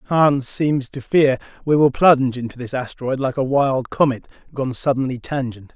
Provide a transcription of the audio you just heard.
Hans seems to fear we will plunge into this asteroid like a wild comet gone suddenly tangent.